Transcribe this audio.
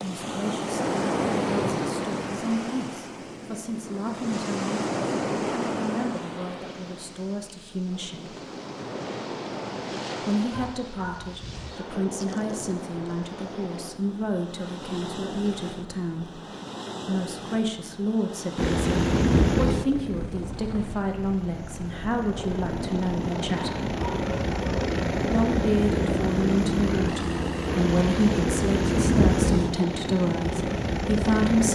Most gracious stories on peace, for since laughing until remember the word that will restore us to human shape. When he had departed, the prince and Hyacinthia mounted the horse and rode till they came to a beautiful town. Most gracious lord, said Hyacinthia, what think you of these dignified long legs, and how would you like to know their chatter? Longbeard had fallen into the water, and when he had slaked his thirst and attempted to rise, he found himself